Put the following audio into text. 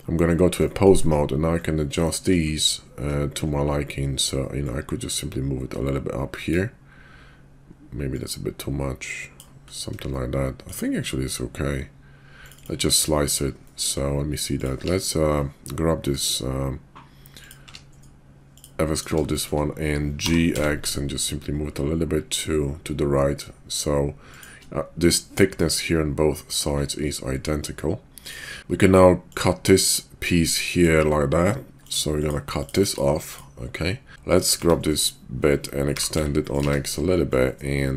I'm going to go to a pose mode, and now I can adjust these to my liking. So, you know, I could just simply move it a little bit up here. Maybe that's a bit too much, something like that. I think actually it's okay. Let's just slice it. So let me see that. Let's grab this, ever scroll this one and GX and just simply move it a little bit to the right. So this thickness here on both sides is identical. We can now cut this piece here like that. So we're gonna cut this off, okay? Let's grab this bit and extend it on X a little bit, and